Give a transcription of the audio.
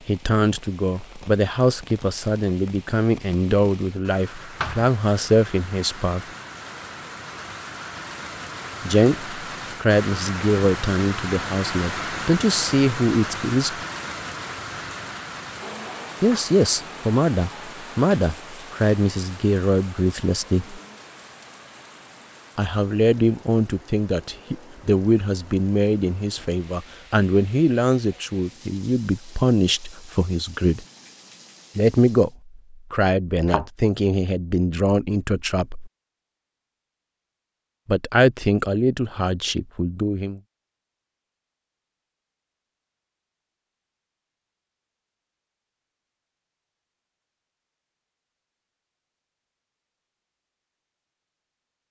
He turned to go, but the housekeeper, suddenly becoming endowed with life, flung herself in his path. "Jane," cried Mrs. Gilroy, turning to the housemaid, "don't you see who it is?" Yes, for murder, cried Mrs. Gilroy breathlessly. "I have led him on to think that the will has been made in his favor, and when he learns the truth, he will be punished for his greed." "Let me go," cried Bernard, thinking he had been drawn into a trap. "But I think a little hardship will do him."